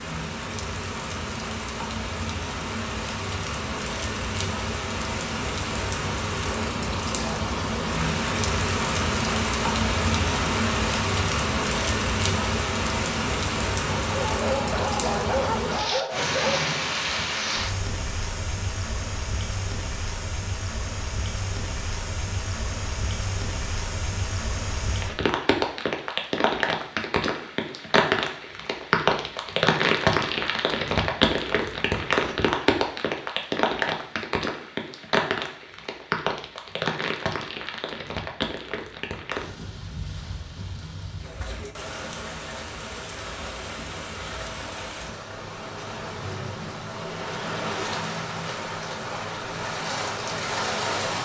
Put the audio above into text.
(no speech)